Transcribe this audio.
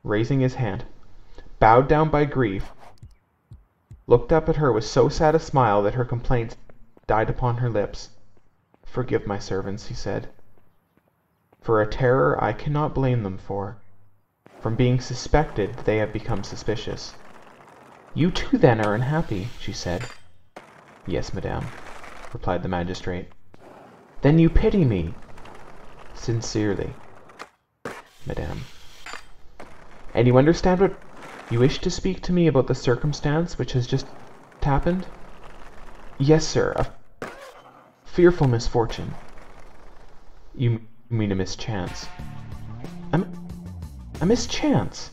raising his hand, bowed down by grief, looked up at her with so sad a smile that her complaint died upon her lips. "Forgive my servants," he said, "for a terror I cannot blame them for. From being suspected, they have become suspicious." "You too, then, are unhappy," she said. "Yes, madame," replied the magistrate. "Then you pity me?" "Sincerely, madame." "And you understand what you wish to speak to me about the circumstance which has just happened?" "Yes, sir, a fearful misfortune." "You mean a mischance?" A mischance?